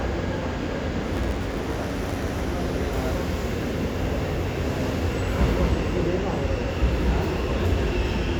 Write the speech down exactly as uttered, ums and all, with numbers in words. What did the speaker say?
(no speech)